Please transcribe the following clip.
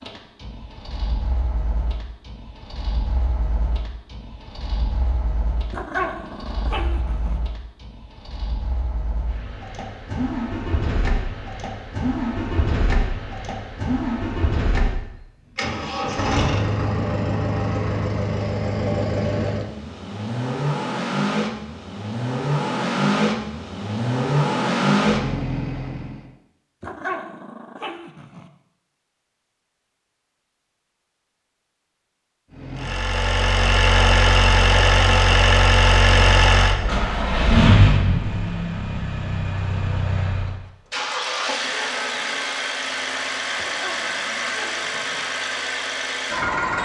(no speech)